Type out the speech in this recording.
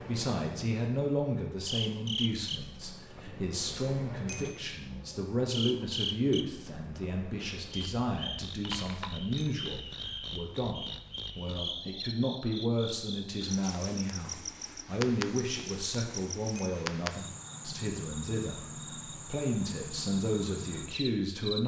Besides, he had no longer the same inducements. His strong convictions, the resoluteness of youth, and the ambitious desire to do something unusual were gone. Well, it could not be worse than it is now, anyhow. I only wish it were settled one way or another, hither and thither. Plaintiffs and those of the accused who are